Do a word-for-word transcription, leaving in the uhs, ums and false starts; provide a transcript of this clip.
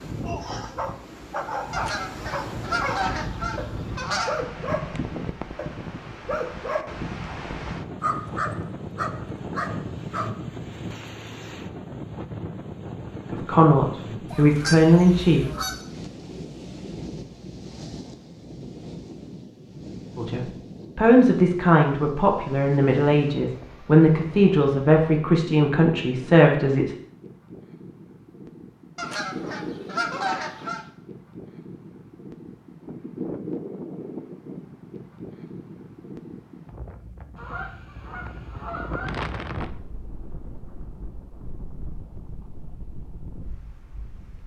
Connaught, who is Colonel-in-Chief. Poems of this kind were popular in the Middle Ages, when the cathedrals of every Christian country served as its